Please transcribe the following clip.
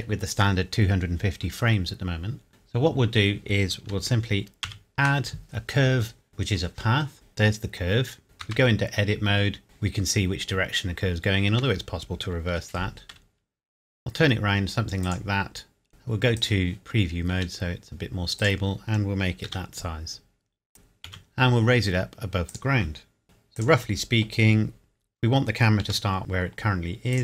with the standard 250 frames at the moment. So what we'll do is we'll simply add a curve, which is a path. There's the curve. We go into edit mode. We can see which direction the curve is going in, although it's possible to reverse that. I'll turn it around something like that. We'll go to preview mode so it's a bit more stable, and we'll make it that size. And we'll raise it up above the ground. So roughly speaking, we want the camera to start where it currently is.